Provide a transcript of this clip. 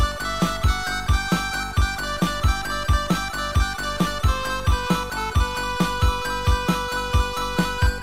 (no speech)